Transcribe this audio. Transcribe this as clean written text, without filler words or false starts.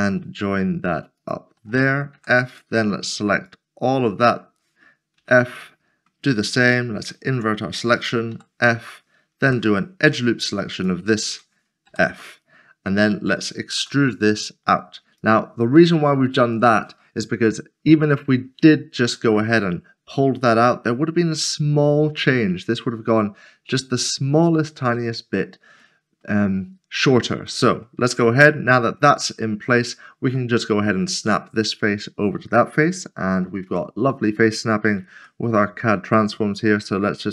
and join that up there. F, then let's select all of that. F, do the same, let's invert our selection, F, then do an edge loop selection of this F, and then let's extrude this out. Now, the reason why we've done that is because even if we did just go ahead and pulled that out, there would have been a small change. This would have gone just the smallest, tiniest bit shorter. So let's go ahead. Now that that's in place, we can just go ahead and snap this face over to that face, and we've got lovely face snapping with our CAD transforms here. So let's just